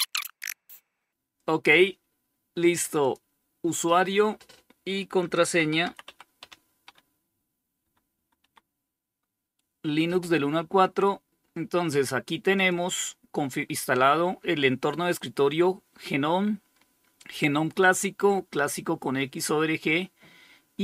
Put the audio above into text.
Ok, listo. Usuario y contraseña. Linux del 1 al 4. Entonces aquí tenemos instalado el entorno de escritorio GNOME clásico con XORG